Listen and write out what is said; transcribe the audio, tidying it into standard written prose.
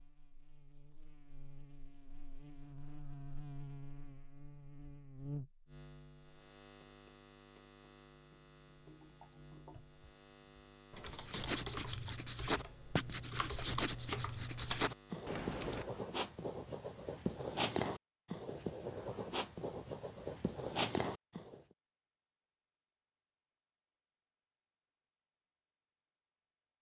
(no speech)